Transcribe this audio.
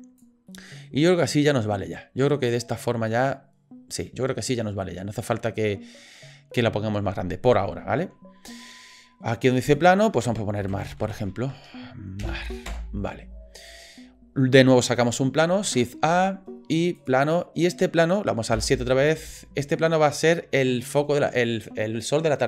Y yo creo que así ya nos vale ya. Yo creo que de esta forma ya... Sí, yo creo que así ya nos vale ya. No hace falta que la pongamos más grande por ahora, ¿vale? Aquí donde dice plano, pues vamos a poner mar, por ejemplo. Mar, vale. De nuevo sacamos un plano, Shift A y plano. Y este plano, vamos al 7 otra vez. Este plano va a ser el foco, el sol del atardecer.